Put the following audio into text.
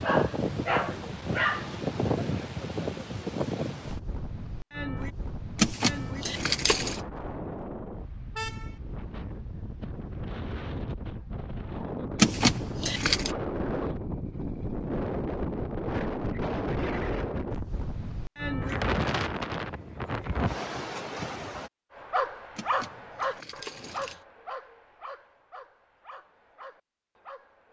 (no speech)